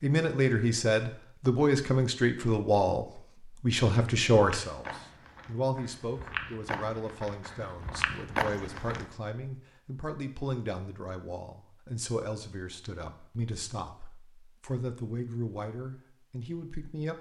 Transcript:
A minute later he said, "The boy is coming straight for the wall. We shall have to show ourselves." And while he spoke, there was a rattle of falling stones, where the boy was partly climbing and partly pulling down the dry wall. And so Elzevir stood up, me to stop, for that the way grew wider, and he would pick me up